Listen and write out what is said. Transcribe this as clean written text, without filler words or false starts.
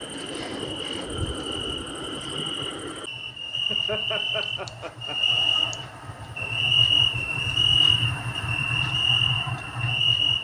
(no speech)